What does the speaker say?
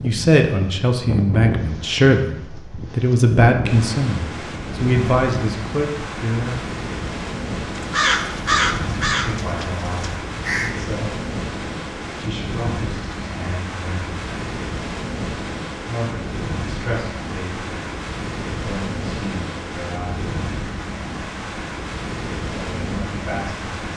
You said on Chelsea Embankment, surely, that it was a bad concern, so we advised this quick, she should rise and stress.